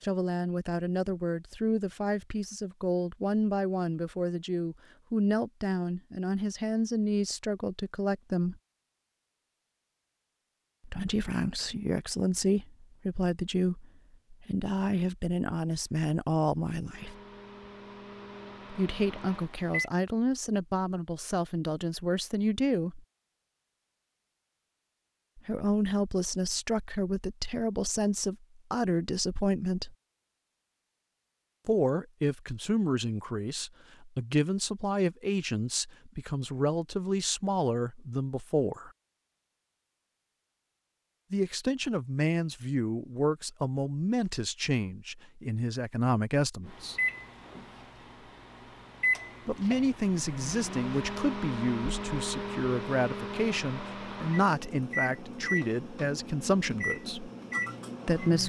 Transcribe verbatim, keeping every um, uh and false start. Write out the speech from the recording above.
Chauvelin, without another word, threw the five pieces of gold one by one before the Jew, who knelt down and on his hands and knees struggled to collect them. "Twenty francs, your Excellency," replied the Jew, "and I have been an honest man all my life." "You'd hate Uncle Carol's idleness and abominable self-indulgence worse than you do." Her own helplessness struck her with a terrible sense of utter disappointment. For, if consumers increase, a given supply of agents becomes relatively smaller than before. The extension of man's view works a momentous change in his economic estimates. But many things existing which could be used to secure a gratification are not, in fact, treated as consumption goods. That Miss